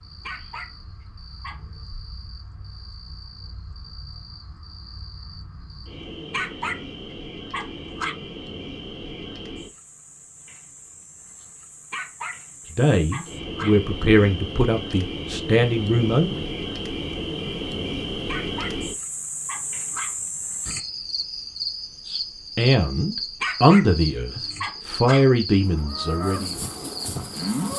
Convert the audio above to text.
Today, we're preparing to put up the standing room only. And, under the earth, fiery demons are ready.